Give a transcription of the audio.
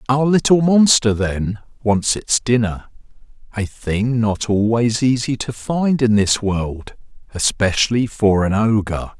Our little monster, then, wants its dinner, a thing not always easy to find in this world, especially for an ogre.